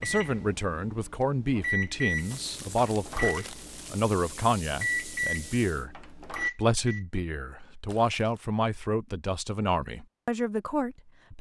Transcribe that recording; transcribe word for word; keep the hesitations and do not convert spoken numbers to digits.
A servant returned with corned beef in tins, a bottle of port, another of cognac, and beer. Blessed beer, to wash out from my throat the dust of an army. Pleasure of the court.